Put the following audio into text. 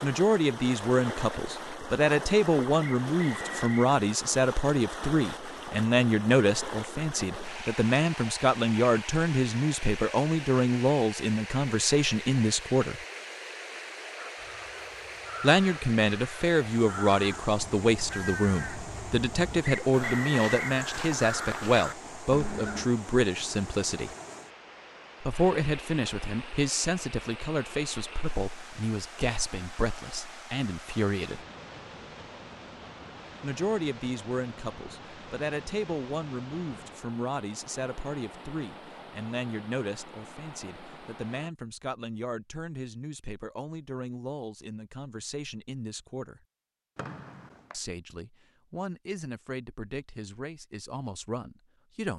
The majority of these were in couples, but at a table one removed from Roddy's sat a party of 3, and Lanyard noticed, or fancied, that the man from Scotland Yard turned his newspaper only during lulls in the conversation in this quarter. Lanyard commanded a fair view of Roddy across the waist of the room. The detective had ordered a meal that matched his aspect well, both of true British simplicity. Before it had finished with him, his sensitively colored face was purple, and he was gasping, breathless, and infuriated. The majority of these were in couples, but at a table one removed from Roddy's sat a party of 3, and Lanyard noticed, or fancied, that the man from Scotland Yard turned his newspaper only during lulls in the conversation in this quarter. Sagely, one isn't afraid to predict his race is almost run. You don't